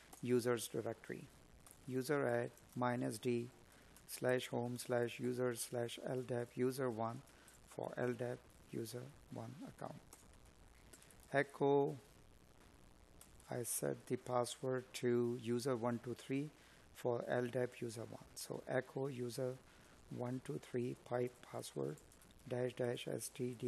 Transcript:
users directory. User add -d/home/users/ldep user1 for ldep user1 account. Echo, I set the password to user123 for ldep user1. So echo user123 pipe password -- std